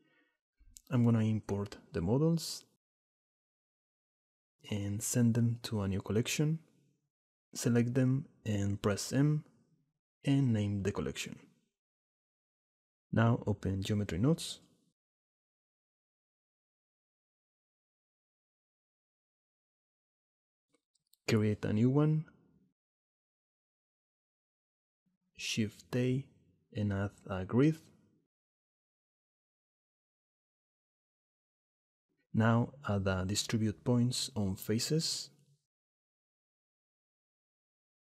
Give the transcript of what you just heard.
I'm going to import the models and send them to a new collection. Select them and press M and name the collection. Now open Geometry Nodes. Create a new one. Shift-A and add a grid. Now add a distribute points on faces.